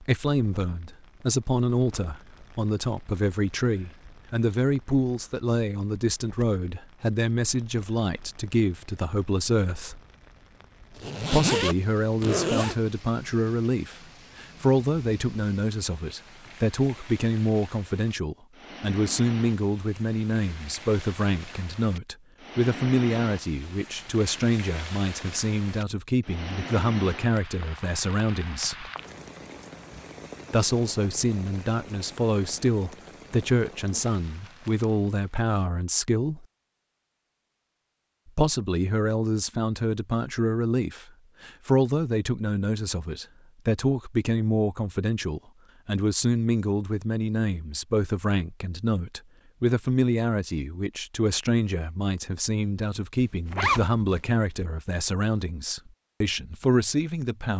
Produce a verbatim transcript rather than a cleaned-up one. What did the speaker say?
A flame burned, as upon an altar, on the top of every tree, and the very pools that lay on the distant road had their message of light to give to the hopeless earth. Possibly her elders found her departure a relief, for although they took no notice of it, their talk became more confidential, and was soon mingled with many names both of rank and note, with a familiarity which to a stranger might have seemed out of keeping with the humbler character of their surroundings. Thus also sin and darkness follow still the church and sun with all their power and skill. Possibly her elders found her departure a relief, for although they took no notice of it, their talk became more confidential, and was soon mingled with many names both of rank and note, with a familiarity which to a stranger might have seemed out of keeping with the humbler character of their surroundings. For receiving the power